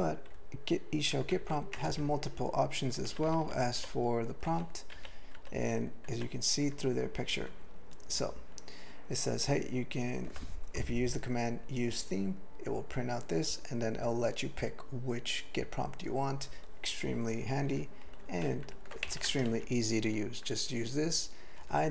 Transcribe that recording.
But Git eShell git prompt has multiple options as well as for the prompt, and as you can see through their picture. So it says, hey, you can, if you use the command use theme, it will print out this, and then it'll let you pick which git prompt you want. Extremely handy, and it's extremely easy to use. Just use this.